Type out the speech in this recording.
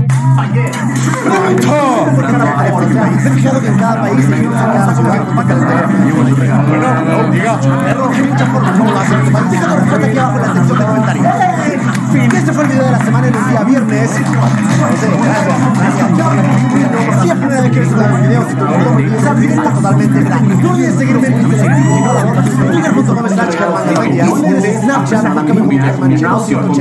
Claro que en cada país se quiere sacar su banco de carretera. Bueno, diga. Error, muchas formas como la hacer. Díganos respuesta aquí abajo en la sección de comentarios. Fin, este fue el video de la semana en el día viernes. Gracias. Si es primera vez que ves un video, si tu video me pides algo, está totalmente gratis. No olvides seguirme en Twitter, Twitter.com/Germán Garmendia, Snapchat,